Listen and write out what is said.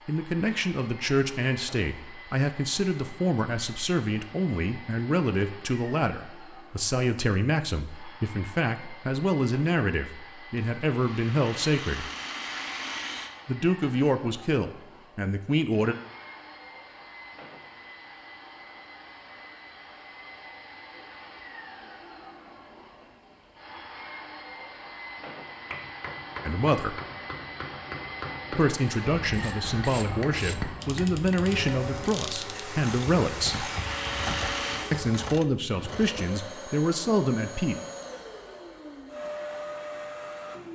In the connection of the church and state, I have considered the former as subservient only and relative to the latter, a salutary maxim, if in fact, as well as in narrative, it had ever been held sacred. The Duke of York was killed, and the Queen ordered and mother. First introduction of the symbolic worship was in the veneration of the cross and of relics. Saxons called themselves Christians, they were seldom at peace.